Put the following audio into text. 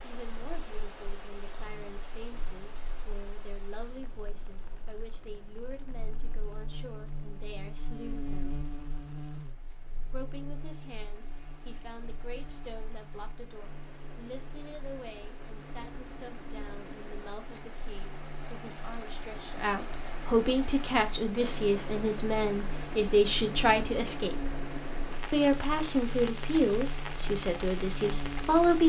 Even more beautiful than the sirens' famously were their lovely voices, by which they lured men to go on shore and there slew them. Groping with his hands, he found the great stone that blocked the door, lifted it away, and sat himself down in the mouth of the cave, with his arms stretched out, hoping to catch Odysseus and his men if they should try to escape. "We are passing through the fields," she said to Odysseus. "Follow me.